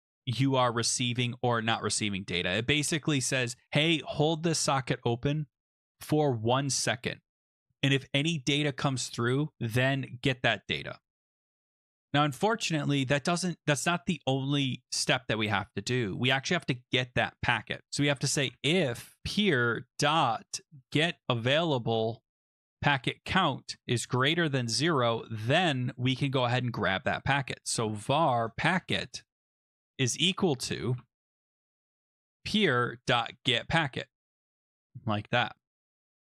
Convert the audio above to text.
you are receiving or not receiving data. It basically says, hey, hold this socket open for 1 second. And if any data comes through, then get that data. Now, unfortunately, that's not the only step that we have to do. We actually have to get that packet. So we have to say if peer dot get available packet count is greater than 0, then we can go ahead and grab that packet. So var packet is equal to peer dot get packet, like that.